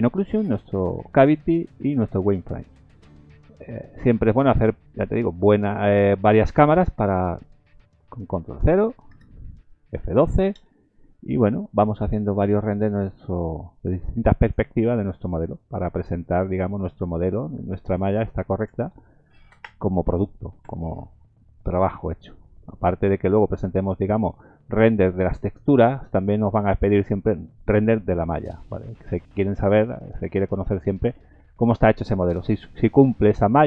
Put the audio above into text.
Occlusion, nuestro Cavity y nuestro Waveframe. Siempre es bueno hacer, ya te digo, varias cámaras con control 0, F12 y bueno, vamos haciendo varios renders de distintas perspectivas de nuestro modelo para presentar, digamos, nuestro modelo, nuestra malla está correcta como producto, como trabajo hecho. Aparte de que luego presentemos, digamos, renders de las texturas, también nos van a pedir siempre renders de la malla, ¿vale? Se quiere conocer siempre cómo está hecho ese modelo, si cumple esa malla.